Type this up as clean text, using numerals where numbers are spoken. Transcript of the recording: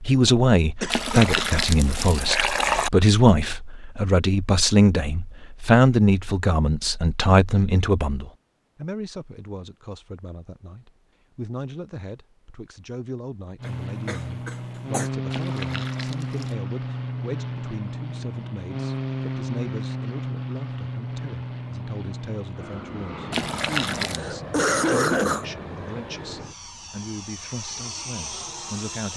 He was away, faggot-cutting in the forest. But his wife, a ruddy, bustling dame, found the needful garments and tied them into a bundle. A merry supper it was at Cosford Manor that night, with Nigel at the head, betwixt the jovial old knight and the Lady Mary, whilst at the farther end, Samkin Aylward, wedged between two servant maids, kept his neighbours in alternate laughter and terror as he told his tales of the French wars. He was anxious, and we would be thrust elsewhere and look out